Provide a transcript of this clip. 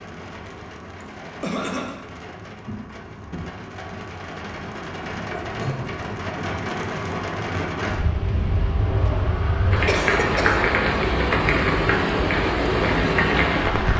(no speech)